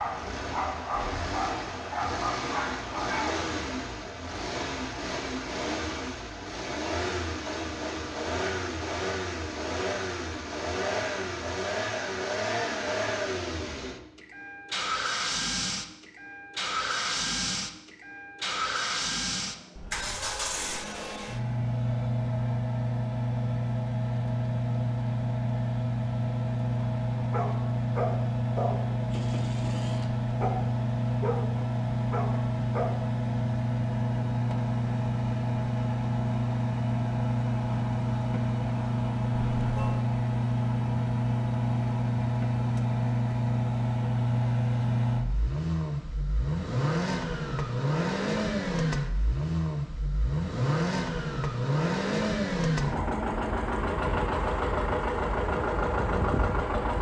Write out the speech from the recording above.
(no speech)